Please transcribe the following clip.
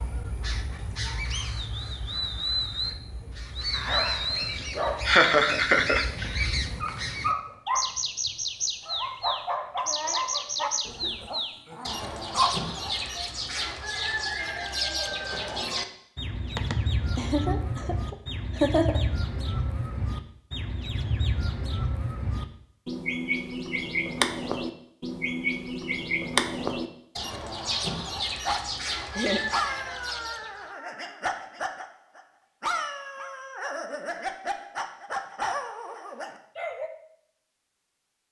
(no speech)